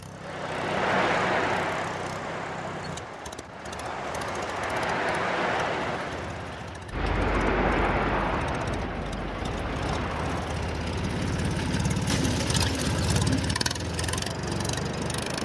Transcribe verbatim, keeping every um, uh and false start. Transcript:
(no speech)